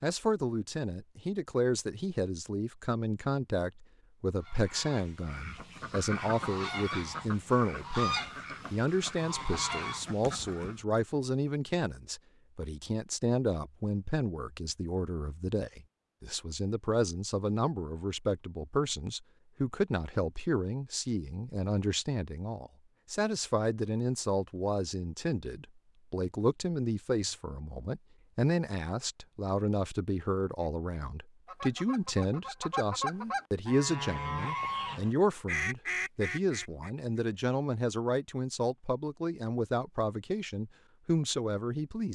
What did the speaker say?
As for the lieutenant, he declares that he had his leaf come in contact with a Pexan gun as an author with his infernal pen. He understands pistols, small swords, rifles, and even cannons, but he can't stand up when pen work is the order of the day. This was in the presence of a number of respectable persons who could not help hearing, seeing, and understanding all. Satisfied that an insult was intended, Blake looked him in the face for a moment, and then asked, loud enough to be heard all around, "Did you intend to jostle me? That he is a gentleman, and your friend, that he is one, and that a gentleman has a right to insult publicly and without provocation whomsoever he pleases?"